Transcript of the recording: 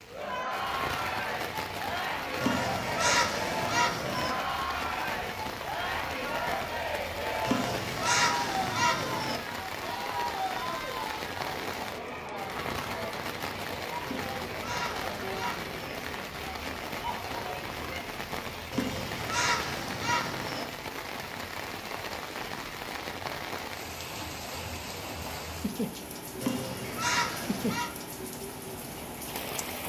(no speech)